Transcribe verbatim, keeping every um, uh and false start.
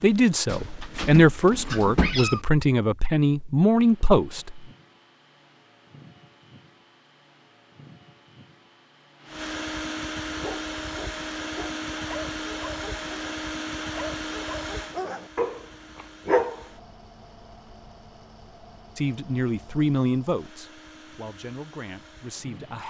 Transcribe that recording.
They did so, and their first work was the printing of a penny Morning Post. Received nearly three million votes, while General Grant received a